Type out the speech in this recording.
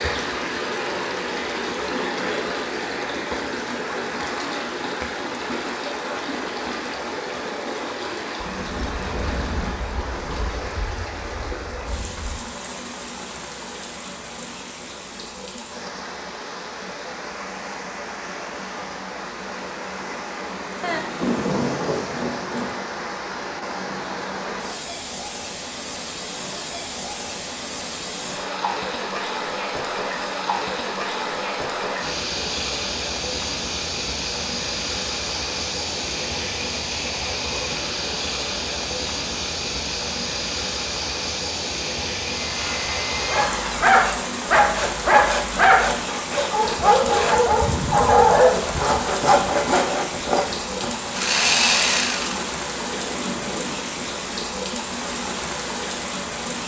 (no speech)